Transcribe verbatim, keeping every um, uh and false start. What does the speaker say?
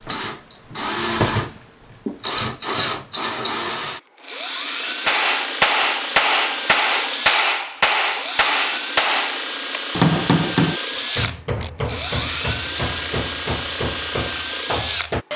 (no speech)